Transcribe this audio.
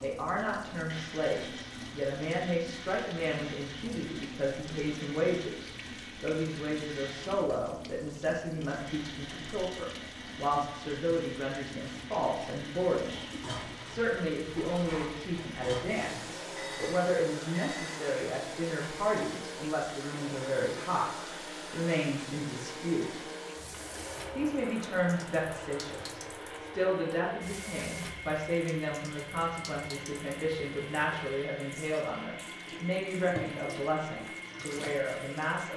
They are not termed slaves, yet a man may strike a man with impunity because he pays him wages, though these wages are so low that necessity must teach him to pilfer, whilst servility renders him false and boorish. Certainly if you only were to keep him at a dance, but whether it is necessary at dinner parties, unless the rooms are very hot, remains in dispute. These may be termed vexatious. Still, the death of the king, by saving them from the consequences his ambition would naturally have entailed on them, may be reckoned a blessing to the wearer of the mass